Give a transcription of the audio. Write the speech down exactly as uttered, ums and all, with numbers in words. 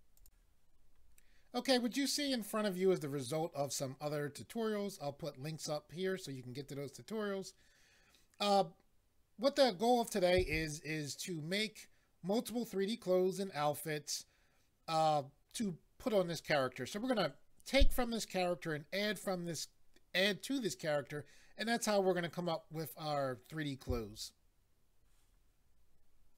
Okay, what you see in front of you is the result of some other tutorials. I'll put links up here so you can get to those tutorials. Uh, what the goal of today is, is to make multiple three D clothes and outfits uh, to put on this character. So we're going to take from this character and add from this, add to this character, and that's how we're going to come up with our three D clothes.